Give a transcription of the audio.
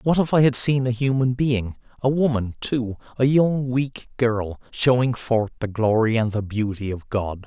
What if I had seen a human being, a woman too, a young weak girl, showing forth the glory and the beauty of God?